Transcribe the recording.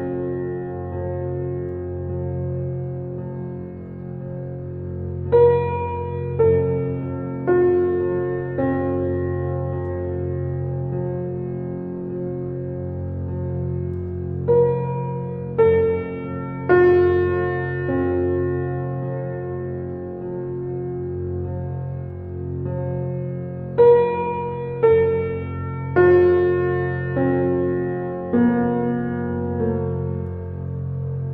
(no speech)